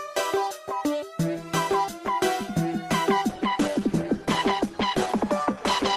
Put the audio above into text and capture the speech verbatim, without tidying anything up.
(no speech)